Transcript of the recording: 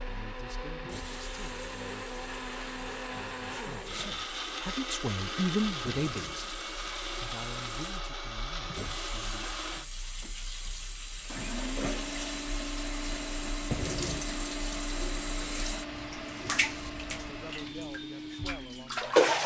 Have its way even with a beast. But I am willing to command the rebel yell began to swell along the